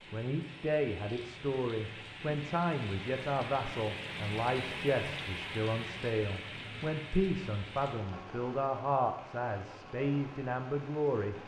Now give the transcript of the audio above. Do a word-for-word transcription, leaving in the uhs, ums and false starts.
when each day had its story, when time was yet our vassal, and life's jest was still unstale, when peace unfathomed filled our hearts as, bathed in amber glory,